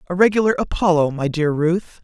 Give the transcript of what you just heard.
A regular Apollo, my dear Ruth.